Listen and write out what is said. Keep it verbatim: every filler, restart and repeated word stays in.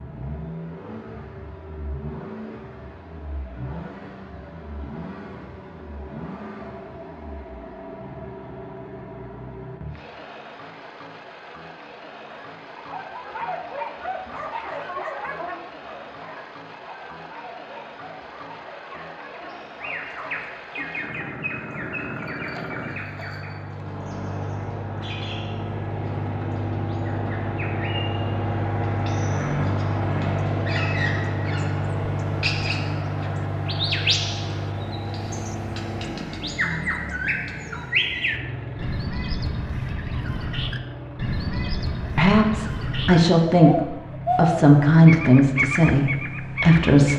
I shall think of some kind things to say after a